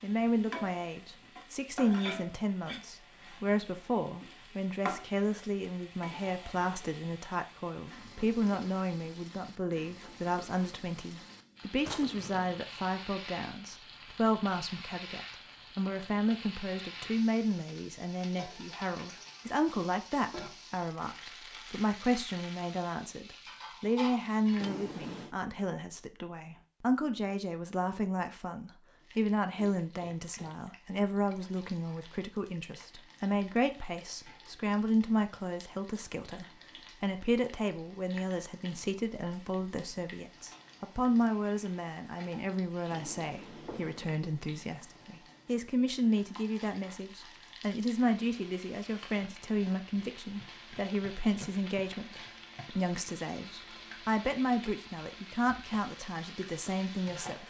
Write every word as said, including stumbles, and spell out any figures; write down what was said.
It made me look my age, sixteen years and ten months, whereas before, when dressed carelessly and with my hair plastered in a tight coil, people not knowing me would not believe that I was under twenty. The Beechams resided at Five Bob Downs, twelve miles from Caddagat, and were a family composed of two maiden ladies and their nephew, Harold. "His uncle like that?" I remarked, but my question remained unanswered. Leaving a hand mirror with me, Aunt Helen had slipped away. Uncle J J was laughing like fun. Even Aunt Helen deigned to smile, and Everard was looking on with critical interest. I made great pace, scrambled into my clothes helter-skelter, and appeared at table when the others had been seated and unfolded their serviettes. "Upon my word as a man, I mean every word I say," he returned enthusiastically. "He has commissioned me to give you that message, and it is my duty, Lizzie, as your friend, to tell you my conviction that he repents his engagement." Youngster's age. "I bet my boots, Nellie, you can't count the times you did the same thing yourself.